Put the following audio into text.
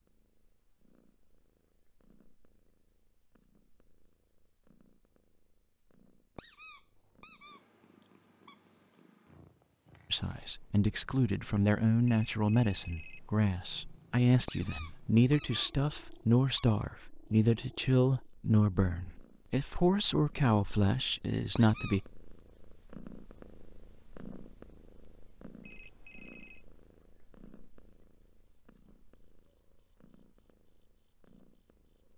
And excluded from their own natural medicine, grass. I ask you then, neither to stuff nor starve, neither to chill nor burn. If horse or cow flesh is not to be